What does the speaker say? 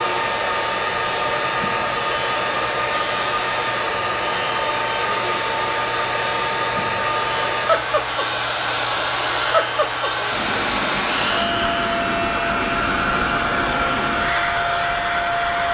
(no speech)